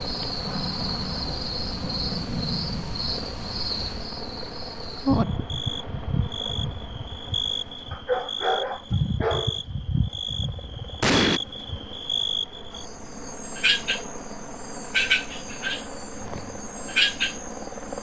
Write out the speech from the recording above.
Ouais.